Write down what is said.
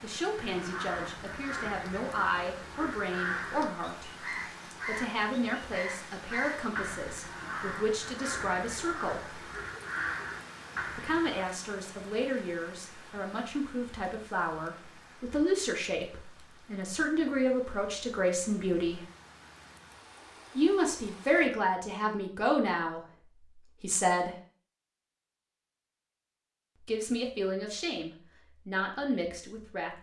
The chimpanzee judge appears to have no eye, or brain, or heart, but to have in their place a pair of compasses with which to describe a circle. The comet asters of later years are a much improved type of flower with a looser shape and a certain degree of approach to grace and beauty. "You must be very glad to have me go now," he said. Gives me a feeling of shame, not unmixed with wrath